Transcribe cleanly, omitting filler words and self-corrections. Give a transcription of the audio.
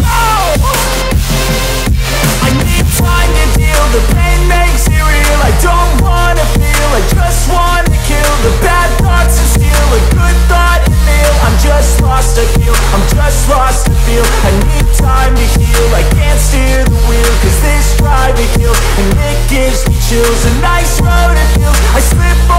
I need time to deal, the pain makes it real. I don't wanna feel, I just wanna kill the bad thoughts and steal a good thought and meal. I'm just lost, I feel, I'm just lost to feel. I need time to heal, I can't steer the wheel, cause this drive it kills, and it gives me chills. A nice road it feels, I slip